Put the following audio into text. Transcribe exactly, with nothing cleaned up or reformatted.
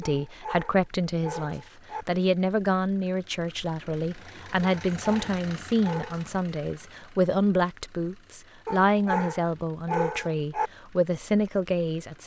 had crept into his life, that he had never gone near a church latterly, and had been sometimes seen on Sundays, with unblacked boots, lying on his elbow under a tree, with a cynical gaze at